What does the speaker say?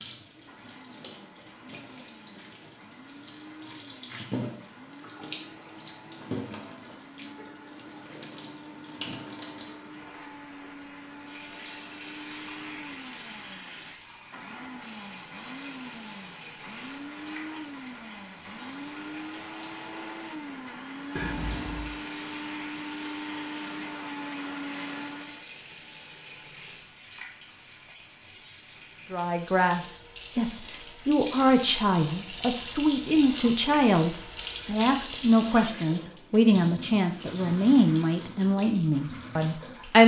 Dry grass. Yes, you are a child, a sweet, innocent child. I asked no questions, waiting on the chance that Romayne might enlighten me.